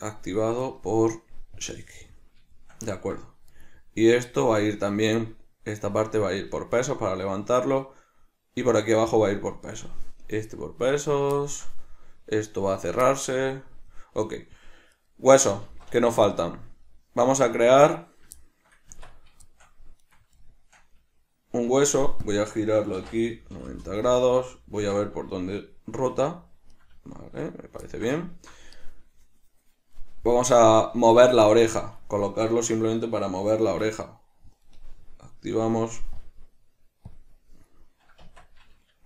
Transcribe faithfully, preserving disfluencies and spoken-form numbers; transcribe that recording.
activado por Shaky. De acuerdo. Y esto va a ir también, esta parte va a ir por pesos para levantarlo. Y por aquí abajo va a ir por pesos. Este por pesos. Esto va a cerrarse. Ok. Huesos que nos faltan. Vamos a crear un hueso. Voy a girarlo aquí noventa grados. Voy a ver por dónde rota. Vale, me parece bien. Vamos a mover la oreja. Colocarlo simplemente para mover la oreja. Activamos.